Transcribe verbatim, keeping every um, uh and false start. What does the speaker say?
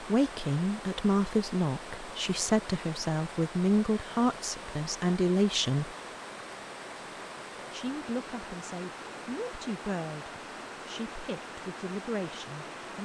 Waking at Martha's knock, she said to herself with mingled heart-sickness and elation, she would look up and say, "Naughty bird!" She picked with deliberation